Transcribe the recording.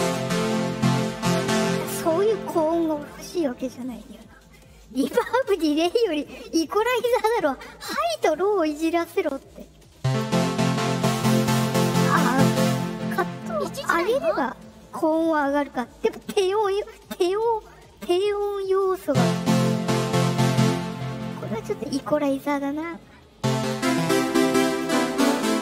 そういう高音が欲しいわけじゃないよな。リバーブ、ディレイよりイコライザーだろ。ハイとローをいじらせろって。カットを上げれば高音は上がるか。でも低音要素が。これはちょっとイコライザーだな。